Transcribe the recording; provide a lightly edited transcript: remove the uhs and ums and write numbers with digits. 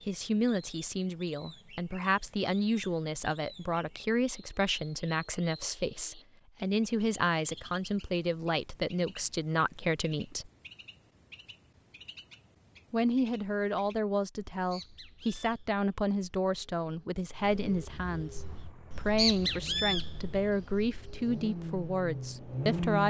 His humility seemed real, and perhaps the unusualness of it brought a curious expression to Maxineff's face, and into his eyes a contemplative light that Noakes did not care to meet. When he had heard all there was to tell, he sat down upon his doorstone with his head in his hands, praying for strength to bear a grief too deep for words, lift her eyes